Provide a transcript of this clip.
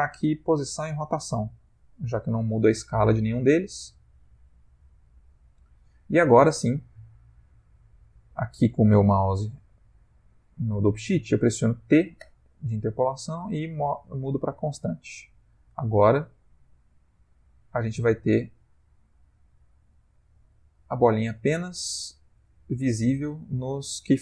aqui posição e rotação, já que não muda a escala de nenhum deles. E agora sim, aqui com o meu mouse no Double Shift, eu pressiono T de interpolação e mudo para constante. Agora a gente vai ter a bolinha apenas visível nos keyframes.